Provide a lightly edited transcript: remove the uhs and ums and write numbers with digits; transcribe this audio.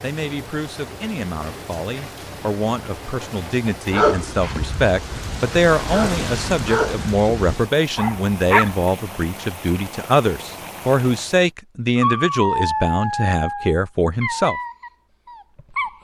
They may be proofs of any amount of folly or want of personal dignity and self-respect, but they are only a subject of moral reprobation when they involve a breach of duty to others, for whose sake the individual is bound to have care for himself.